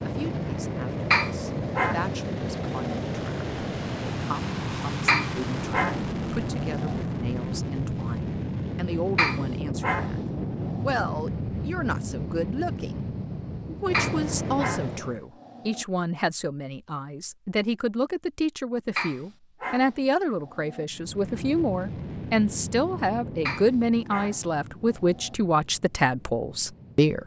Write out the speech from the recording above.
A few days afterwards, the bachelor was caught in a trap. A common, clumsy wooden trap, put together with nails and twine. And the older one answered back, "Well, you're not so good looking," which was also true. Each one had so many eyes that he could look at the teacher with a few, and at the other little crayfishes with a few more, and still have a good many eyes left with which to watch the tadpoles. There